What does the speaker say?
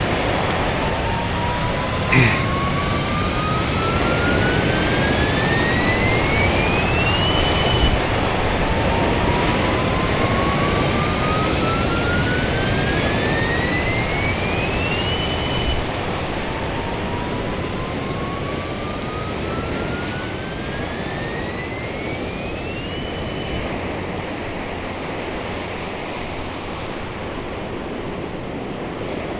(no speech)